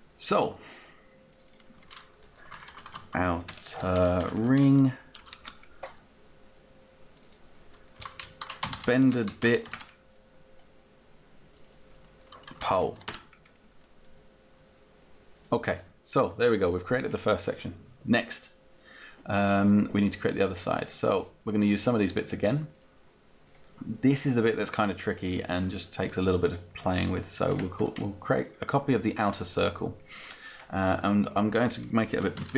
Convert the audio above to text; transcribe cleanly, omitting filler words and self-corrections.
So, outer ring, bended bit, pole. Okay, so there we go. We've created the first section. Next, we need to create the other side. So we're going to use some of these bits again. This is the bit that's kind of tricky and just takes a little bit of playing with. So we'll create a copy of the outer circle, and I'm going to make it a bit